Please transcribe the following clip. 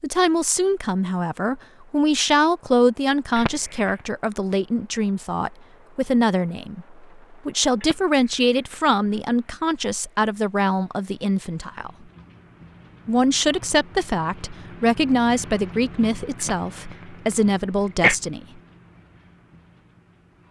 The time will soon come, however, when we shall clothe the unconscious character of the latent dream thought with another name, which shall differentiate it from the unconscious out of the realm of the infantile. One should accept the fact, recognized by the Greek myth itself, as inevitable destiny.